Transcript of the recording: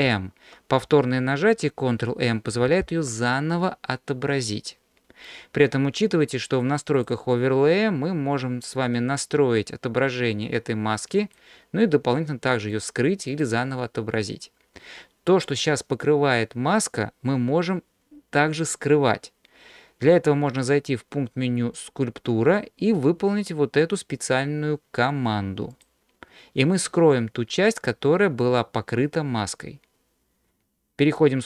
Ctrl-M. Повторное нажатие Ctrl-M позволяет ее заново отобразить. При этом учитывайте, что в настройках оверлея мы можем с вами настроить отображение этой маски, ну и дополнительно также ее скрыть или заново отобразить. То, что сейчас покрывает маска, мы можем также скрывать. Для этого можно зайти в пункт меню «Скульптура» и выполнить вот эту специальную команду. И мы скроем ту часть, которая была покрыта маской. Переходим